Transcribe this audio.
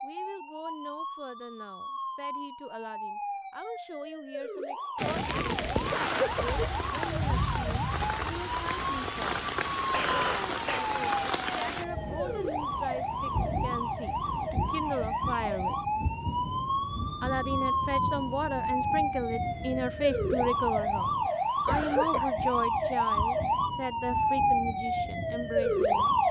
We will go no further now, said he to Aladdin. I will show you here some gather up all the loose dry sticks you can see to kindle a fire with. Aladdin had fetched some water and sprinkled it in her face to recover her. I am overjoyed, child, said the African magician, embracing her.